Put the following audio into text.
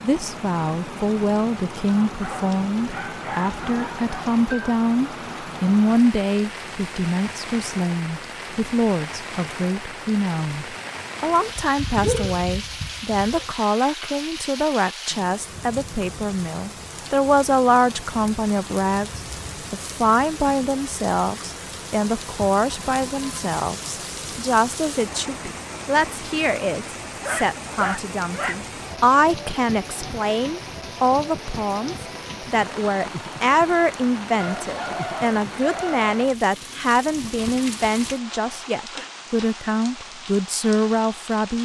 This vow full well the king performed. After at Humbledown, in one day 50 knights were slain, with lords of great renown. A long time passed away. Then the caller came into the rag chest at the paper mill. There was a large company of rags, the fine by themselves, and the coarse by themselves, just as it should be. "Let's hear it," said Humpty Dumpty. "I can explain all the poems that were ever invented, and a good many that haven't been invented just yet." "Good account, good Sir Ralph Robbie,"